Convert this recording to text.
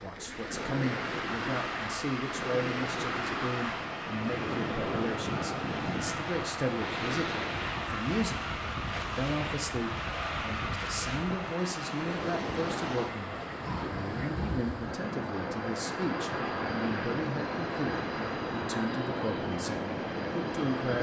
Watch what's coming over and see which way this jet is going and make your preparations. It's the great study of physical for music. I fell off asleep, and it was the sound of voices near the back first that woke me. Yankee listened attentively to this speech, and when Billy had concluded, he turned to the corporal and said, "Look to him, Cragg.